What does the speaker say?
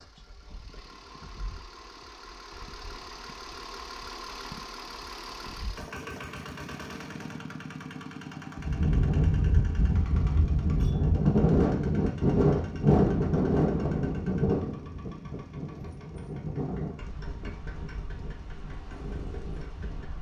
(no speech)